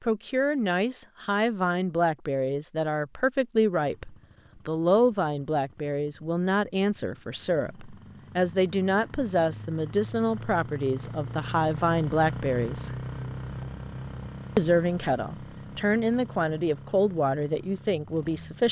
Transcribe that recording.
Procure nice high vine blackberries that are perfectly ripe. The low vine blackberries will not answer for syrup, as they do not possess the medicinal properties of the high vine blackberries. Preserving kettle. Turn in the quantity of cold water that you think will be sufficient.